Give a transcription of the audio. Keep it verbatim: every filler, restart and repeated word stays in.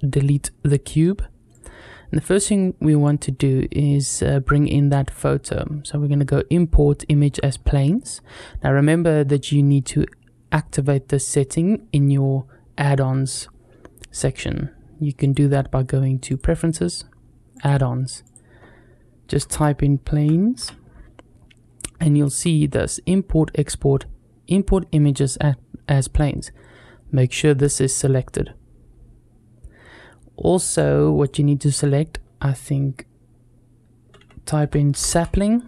delete the cube. And the first thing we want to do is uh, bring in that photo. So we're going to go import image as planes. Now remember that you need to activate this setting in your add-ons section. You can do that by going to preferences, add-ons. Just type in planes and you'll see this import export import images as, as planes. Make sure this is selected. Also, what you need to select, I think, type in sapling